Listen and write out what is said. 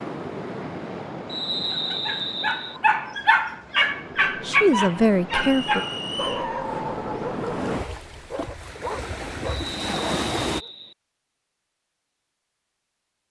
She is a very careful.